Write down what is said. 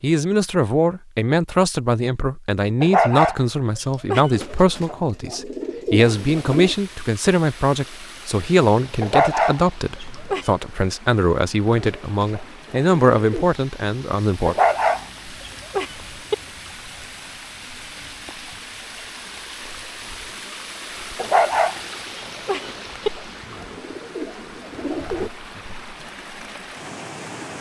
He is Minister of War, a man trusted by the Emperor, and I need not concern myself about his personal qualities. He has been commissioned to consider my project, so he alone can get it adopted, thought Prince Andrew as he waited among a number of important and unimportant.